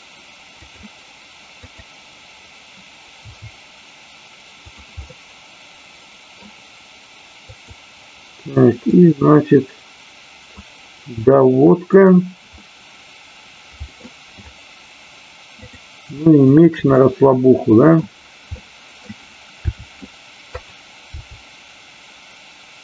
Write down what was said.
Так, и значит доводка. Ну и меч на расслабуху, да?